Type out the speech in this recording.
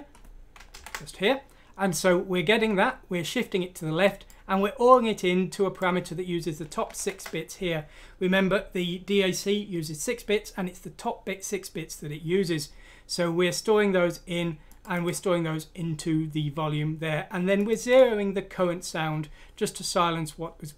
just here. And so we're getting that, we're shifting it to the left, and we're ORing it into a parameter that uses the top 6 bits here. Remember, the DAC uses 6 bits, and it's the top 6 bits that it uses. So we're storing those in, and we're storing those into the volume there. And then we're zeroing the current sound just to silence what was